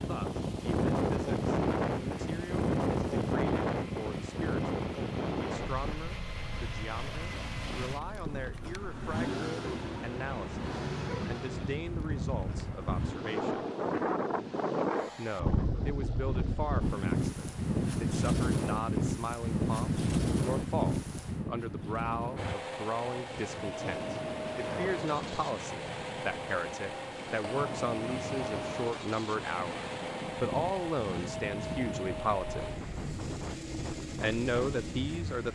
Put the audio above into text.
Thus, even in physics, the material is degraded or spiritual. The astronomer, the geometer, rely on their irrefragable analysis and disdain the results of observation. No, it was builded far from accident. It suffered not in smiling pomp, nor fall, under the brow of brawling discontent. It fears not policy, that heretic, that works on leases of short-numbered hours, but all alone stands hugely politic. And know that these are the